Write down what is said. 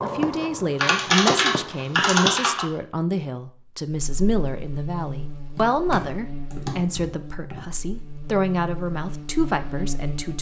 A few days later a message came from Mrs. Stewart on the hill to Mrs. Miller in the valley. "Well, mother," answered the pert hussy, throwing out of her mouth 2 vipers and 2